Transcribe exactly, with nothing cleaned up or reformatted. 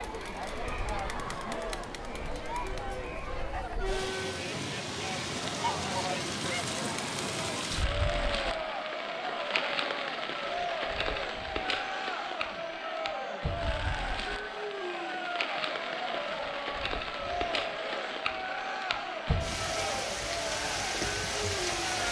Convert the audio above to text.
(no speech)